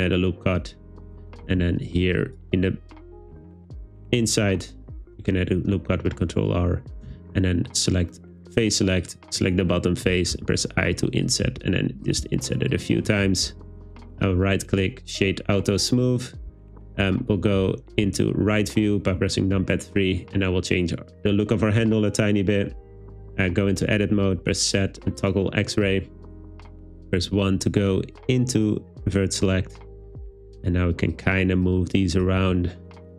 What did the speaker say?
made a loop cut, and then here in the inside you can add a loop cut with Control R, and then select face select the bottom face, and press I to inset, and then just inset it a few times. I'll right click, shade auto smooth. We'll go into right view by pressing numpad 3, and I will change the look of our handle a tiny bit. Go into edit mode, press set and toggle X-ray. Press 1 to go into revert select, and now we can kind of move these around